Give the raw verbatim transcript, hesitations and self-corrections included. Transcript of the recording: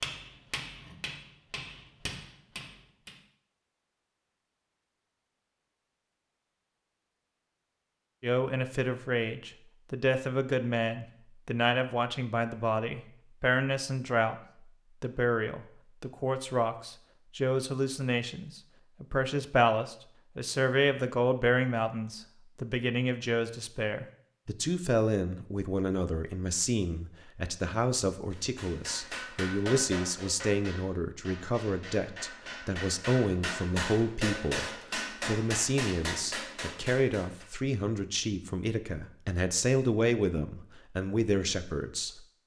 Joe in a fit of rage. The death of a good man. The night of watching by the body. Barrenness and drought. The burial. The quartz rocks. Joe's hallucinations. A precious ballast. A survey of the gold-bearing mountains. The beginning of Joe's despair. The two fell in with one another in Messene, at the house of Orticulus, where Ulysses was staying in order to recover a debt that was owing from the whole people. For the Messenians had carried off three hundred sheep from Ithaca, and had sailed away with them, and with their shepherds.